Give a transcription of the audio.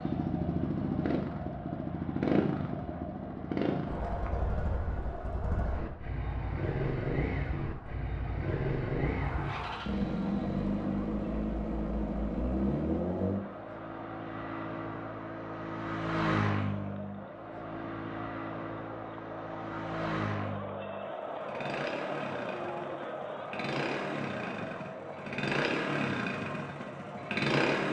(no speech)